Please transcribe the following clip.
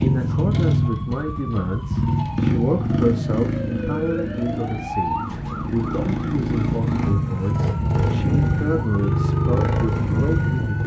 In accordance with my demands, she worked herself entirely into the sea. Without using audible voice, she invariably spoke with great dignity